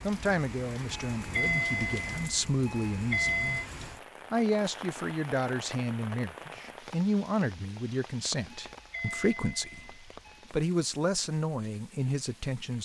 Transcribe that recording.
Some time ago, Mr. Underwood, he began, smoothly and easily, I asked you for your daughter's hand in marriage, and you honored me with your consent and frequency. But he was less annoying in his attentions